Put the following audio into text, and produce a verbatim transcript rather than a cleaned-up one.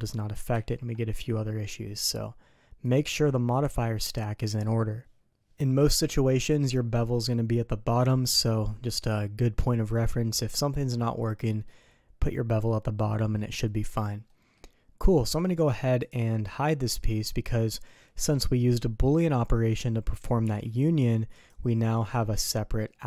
does not affect it, and we get a few other issues. So make sure the modifier stack is in order. In most situations, your bevel is going to be at the bottom, so just a good point of reference. If something's not working, put your bevel at the bottom and it should be fine. Cool, so I'm going to go ahead and hide this piece because since we used a Boolean operation to perform that union, we now have a separate